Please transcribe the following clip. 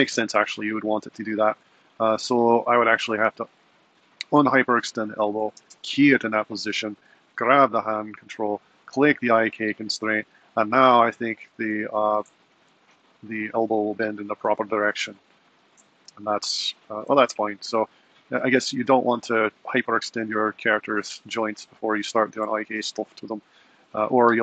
makes sense actually. You would want it to do that. So I would actually have to unhyperextend elbow, key it in that position, grab the hand control, click the IK constraint, and now I think the elbow will bend in the proper direction. And that's, well, that's fine. So I guess you don't want to hyperextend your character's joints before you start doing IK stuff to them, or you'll